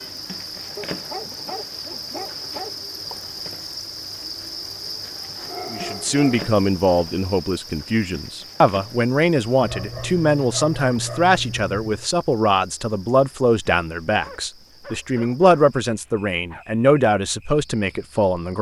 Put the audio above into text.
We should soon become involved in hopeless confusions. When rain is wanted, two men will sometimes thrash each other with supple rods till the blood flows down their backs. The streaming blood represents the rain, and no doubt is supposed to make it fall on the ground.